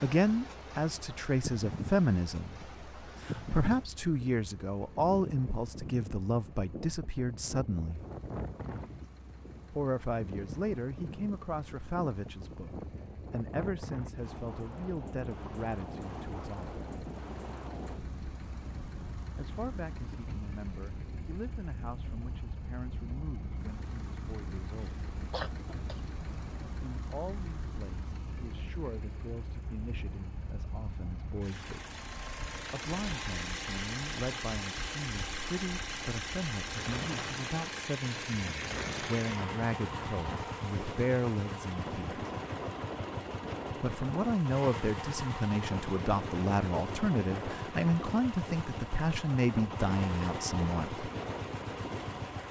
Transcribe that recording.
Again, as to traces of feminism, perhaps 2 years ago, all impulse to give the love bite disappeared suddenly. 4 or 5 years later, he came across Rafalovich's book, and ever since has felt a real debt of gratitude to its author. As far back as he can remember, he lived in a house from which his parents removed when he was 4 years old. In all these plays, he is sure that girls took the initiative as often as boys did. A blind man came, led by an extremely pretty but effeminate youth of about 17, wearing a ragged coat and with bare legs and feet. But from what I know of their disinclination to adopt the latter alternative, I am inclined to think that the passion may be dying out somewhat.